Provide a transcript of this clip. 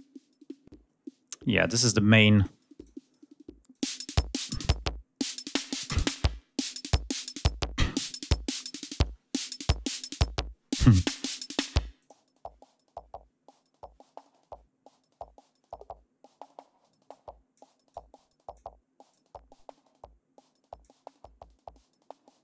Yeah, this is the main.